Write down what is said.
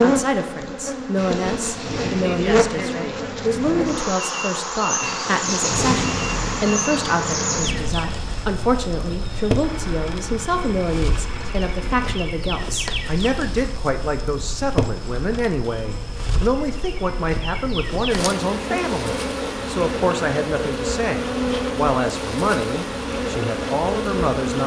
Outside of France, Milanese, the Milanese district, was Louis XII's first thought at his accession, and the first object of his desire. Unfortunately, Trabultio was himself a Milanese, and of the faction of the Guelphs. I never did quite like those settlement women anyway, and only think what might happen with one in one's own family. So of course I had nothing to say, while as for money, she had all of her mother's